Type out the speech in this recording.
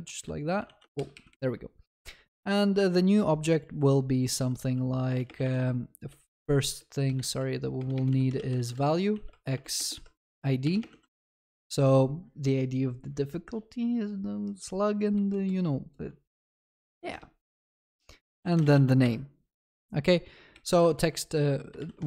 just like that. Oh, there we go. And the new object will be something like, the first thing, sorry, that we will need is value, x ID. So the ID of the difficulty is the slug and the, you know, yeah. And then the name. Okay, so text